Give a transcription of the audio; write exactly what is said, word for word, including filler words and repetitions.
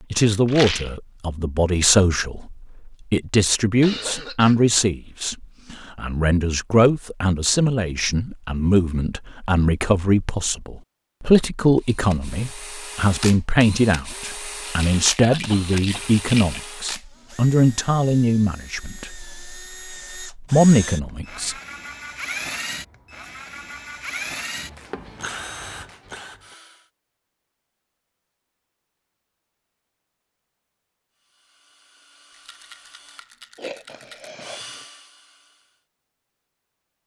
It is the water of the body social. It distributes and receives, and renders growth and assimilation and movement and recovery possible. Political economy has been painted out, and instead we read economics under entirely new management. Modern economics